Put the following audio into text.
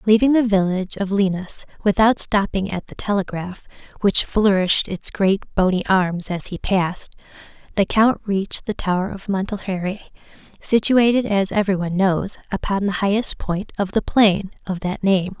Leaving the village of Linus without stopping at the telegraph, which flourished its great bony arms as he passed, the Count reached the Tower of Montelhere, situated, as everyone knows, upon the highest point of the plain of that name.